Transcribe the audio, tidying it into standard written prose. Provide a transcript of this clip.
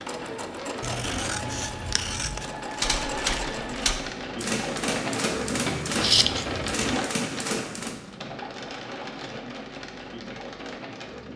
(no speech)